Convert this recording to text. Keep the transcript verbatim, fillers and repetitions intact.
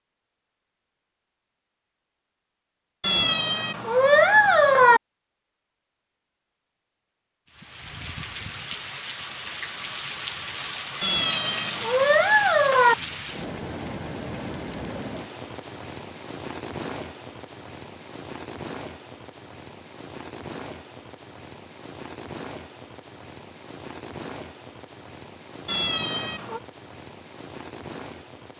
(no speech)